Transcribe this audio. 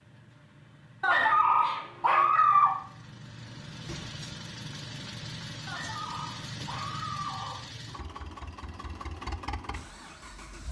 (no speech)